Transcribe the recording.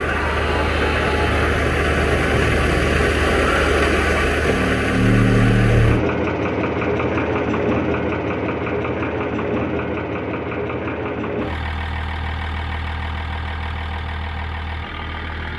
(no speech)